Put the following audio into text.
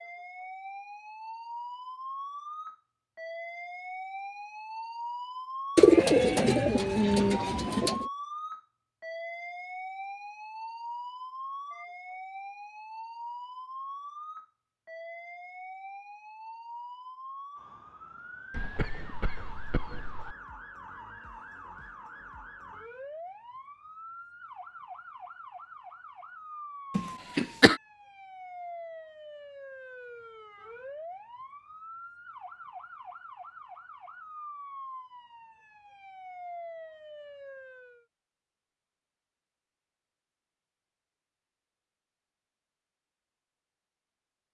(no speech)